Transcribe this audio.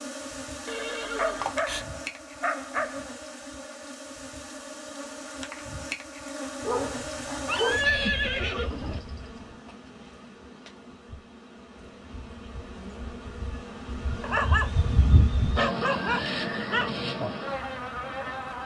(no speech)